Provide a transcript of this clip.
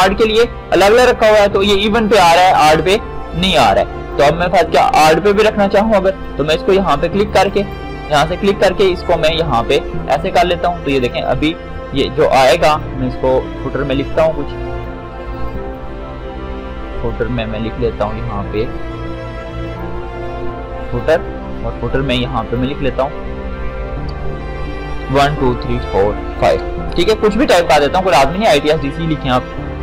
8 के लिए अलग अलग रखा हुआ है, तो ये इवन पे आ रहा है, 8 पे नहीं आ रहा है। तो अब मैं साथ क्या 8 पे भी रखना चाहूँ अगर, तो मैं इसको यहाँ पे क्लिक करके, यहाँ से क्लिक करके इसको मैं यहाँ पे ऐसे कर लेता हूँ। तो ये देखें अभी ये जो आएगा, मैं इसको फुटर में लिखता हूँ, कुछ फुटर में मैं लिख लेता हूँ यहाँ पे फुटर, और फुटर में यहाँ पे मैं लिख लेता हूँ 1 2 3 4 5। ठीक है, कुछ भी टाइप कर देता हूँ, कोई आदमी नहीं ITSDC लिखे आप।